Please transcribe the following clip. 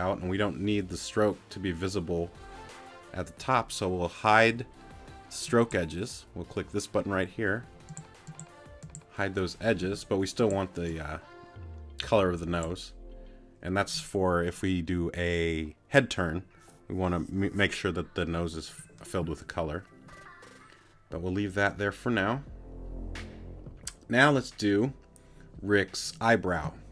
out, and we don't need the stroke to be visible at the top, so we'll hide stroke edges. We'll click this button right here, hide those edges, but we still want the color of the nose, and that's for if we do a head turn, we want to make sure that the nose is filled with a color. But we'll leave that there for now. Now let's do Rick's eyebrow.